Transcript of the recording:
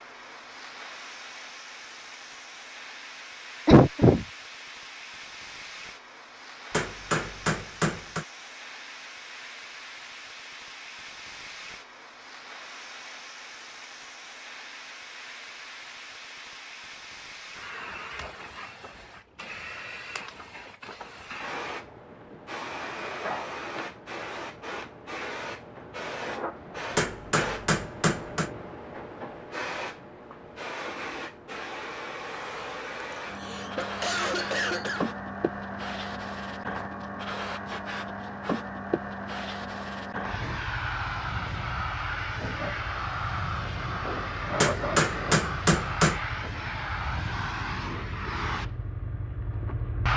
(no speech)